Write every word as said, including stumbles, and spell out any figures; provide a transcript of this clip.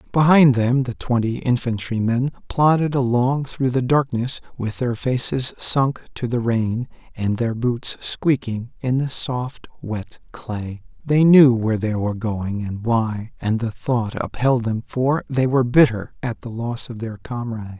Behind them the twenty infantrymen plodded along through the darkness with their faces sunk to the rain and their boots squeaking in the soft, wet clay. They knew where they were going and why, and the thought upheld them, for they were bitter at the loss of their comrade.